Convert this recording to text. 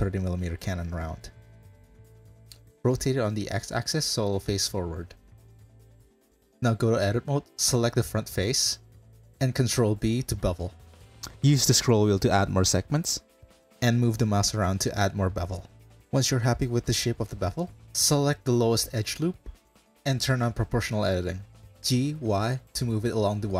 30mm cannon round. Rotate it on the X-axis so it'll face forward. Now go to edit mode, select the front face, and Ctrl B to bevel. Use the scroll wheel to add more segments, and move the mouse around to add more bevel. Once you're happy with the shape of the bevel, select the lowest edge loop, and turn on proportional editing. G, Y to move it along the